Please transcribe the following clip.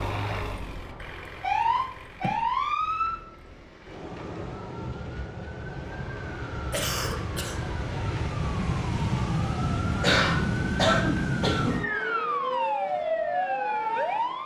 (no speech)